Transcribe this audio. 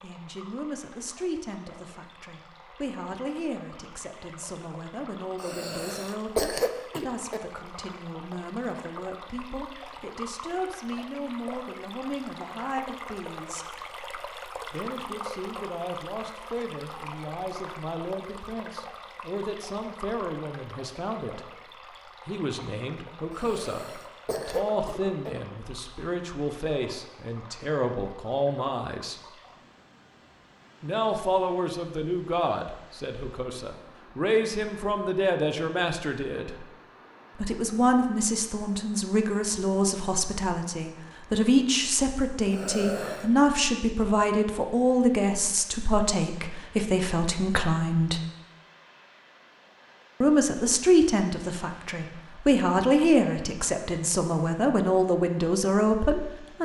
The engine room is at the street end of the factory. We hardly hear it except in summer weather when all the windows are open, and as for the continual murmur of the workpeople, it disturbs me no more than the humming of a hive of bees. Then it would seem that I have lost favour in the eyes of my lord the prince, or that some fairy woman has found it. He was named Hokosa, a tall, thin man with a spiritual face and terrible, calm eyes. "Now, followers of the new god," said Hokosa, "raise him from the dead as your master did." But it was one of Mrs. Thornton's rigorous laws of hospitality that of each separate dainty enough should be provided for all the guests to partake if they felt inclined. The room is at the street end of the factory. We hardly hear it except in summer weather when all the windows are open,